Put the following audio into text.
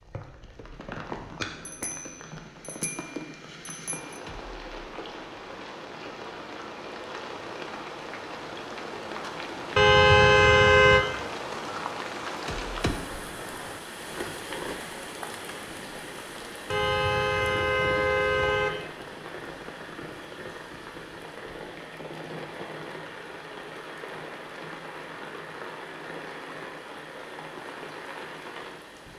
(no speech)